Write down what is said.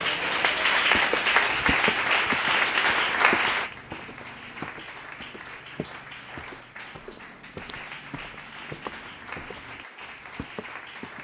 (no speech)